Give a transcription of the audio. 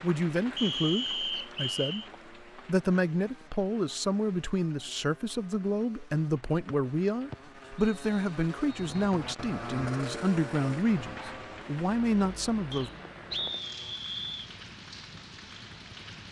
Would you then conclude, I said, that the magnetic pole is somewhere between the surface of the globe and the point where we are? But if there have been creatures now extinct in these underground regions, why may not some of those